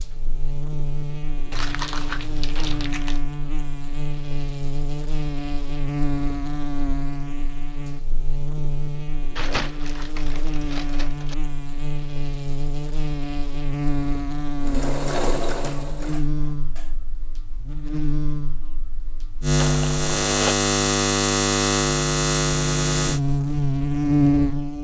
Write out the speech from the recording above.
(no speech)